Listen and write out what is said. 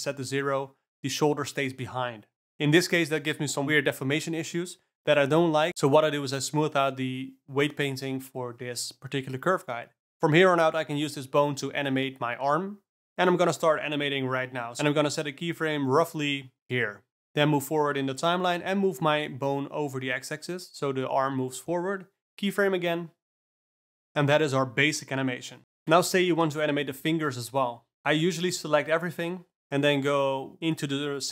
set to 0, the shoulder stays behind. In this case, that gives me some weird deformation issues that I don't like. So what I do is I smooth out the weight painting for this particular curve guide. From here on out, I can use this bone to animate my arm. And I'm gonna start animating right now. And I'm gonna set a keyframe roughly here. Then move forward in the timeline and move my bone over the x-axis. So the arm moves forward. Keyframe again. And that is our basic animation. Now say you want to animate the fingers as well. I usually select everything and then go into the